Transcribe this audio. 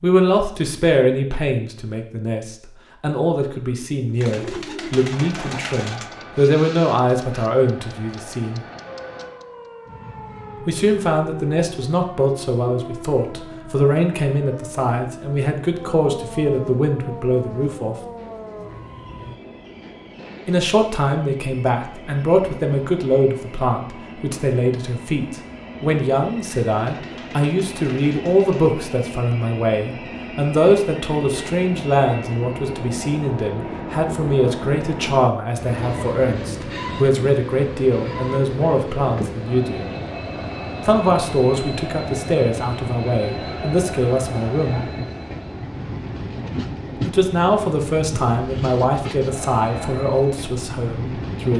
We were loth to spare any pains to make the nest, and all that could be seen near it looked neat and trim, though there were no eyes but our own to view the scene. We soon found that the nest was not built so well as we thought, for the rain came in at the sides, and we had good cause to fear that the wind would blow the roof off. In a short time they came back, and brought with them a good load of the plant, which they laid at her feet. "When young," said I used to read all the books that fell in my way, and those that told of strange lands and what was to be seen in them had for me as great a charm as they have for Ernst, who has read a great deal and knows more of plants than you do. Some of our stores we took up the stairs out of our way, and this gave us more room. It was now for the first time that my wife gave a sigh for her old Swiss home through